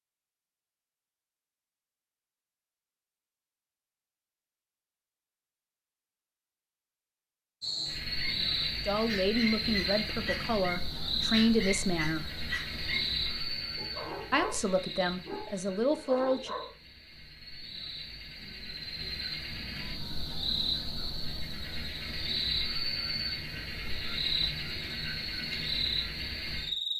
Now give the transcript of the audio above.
Dull, maiden-looking red-purple color, trained in this manner. I also look at them as a little floral